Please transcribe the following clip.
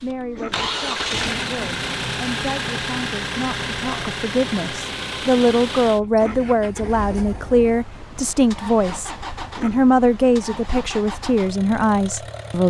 Mary was distressed at these words, and begged the Countess not to talk of forgiveness. The little girl read the words aloud in a clear, distinct voice, and her mother gazed at the picture with tears in her eyes. I will